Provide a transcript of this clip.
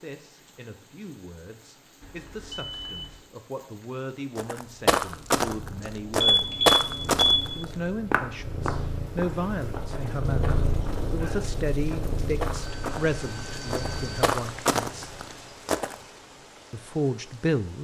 This, in a few words, is the substance of what the worthy woman said in good many words. There was no impatience, no violence in her manner. There was a steady, fixed, resolute look in her white face. The forged bills